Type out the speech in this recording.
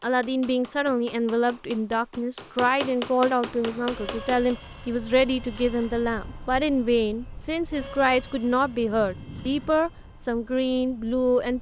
Aladdin, being suddenly enveloped in darkness, cried and called out to his uncle to tell him he was ready to give him the lamp. But in vain, since his cries could not be heard. Deeper, some green, blue, and